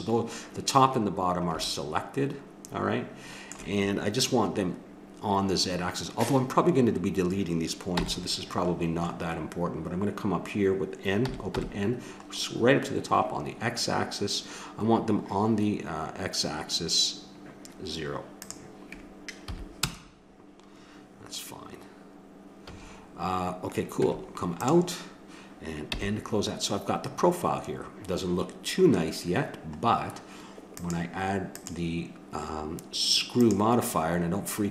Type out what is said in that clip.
So the top and the bottom are selected, all right? And I just want them on the z-axis, although I'm probably going to be deleting these points, so this is probably not that important, but I'm going to come up here with N, open N, right up to the top on the x-axis. I want them on the x-axis 0. That's fine. Okay, cool. Come out and end, close that. So I've got the profile here. It doesn't look too nice yet, but when I add the screw modifier, and I don't freak